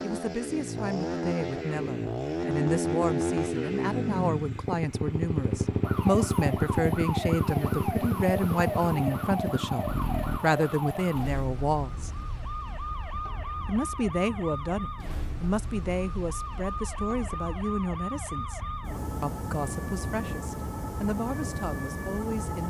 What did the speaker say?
It was the busiest time of the day with Nello, and in this warm season and at an hour when clients were numerous, most men preferred being shaved under the pretty red and white awning in front of the shop, rather than within narrow walls. It must be they who have done it. It must be they who have spread the stories about you and your medicines. The gossip was freshest, and the barber's tongue was always in